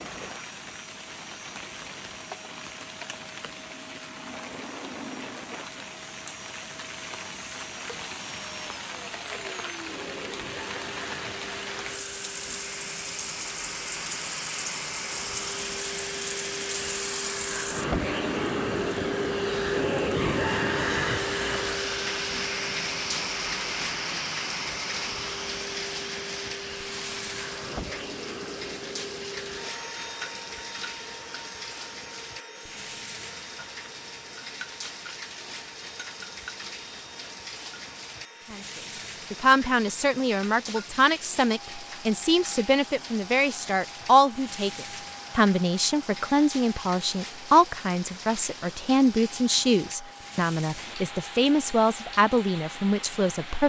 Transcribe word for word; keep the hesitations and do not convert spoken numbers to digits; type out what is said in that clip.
The compound is certainly a remarkable tonic stomach and seems to benefit from the very start all who take it. Combination for cleansing and polishing all kinds of russet or tan boots and shoes. Phenomena is the famous wells of Abilene, from which flows a perfect